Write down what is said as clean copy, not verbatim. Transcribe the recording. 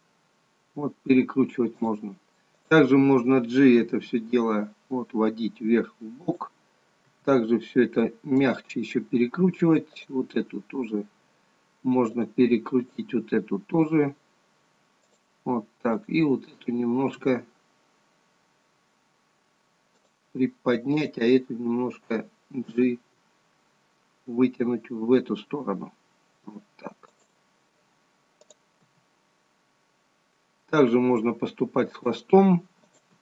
Вот перекручивать можно. Также можно G это все дело вот вводить вверх в бок. Также все это мягче еще перекручивать. Вот эту тоже можно перекрутить, вот эту тоже. Вот так. И вот эту немножко приподнять, а эту немножко G вытянуть в эту сторону. Вот так. Также можно поступать с хвостом.